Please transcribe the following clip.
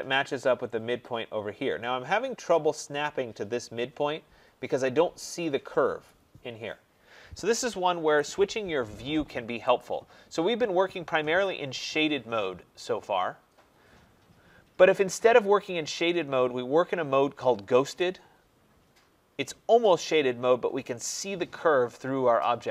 It matches up with the midpoint over here. Now I'm having trouble snapping to this midpoint because I don't see the curve in here. So this is one where switching your view can be helpful. So we've been working primarily in shaded mode so far. But if instead of working in shaded mode, we work in a mode called ghosted, it's almost shaded mode, but we can see the curve through our object.